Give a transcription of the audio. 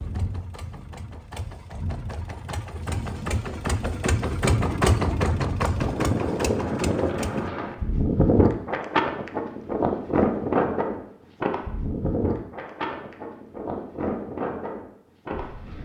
(no speech)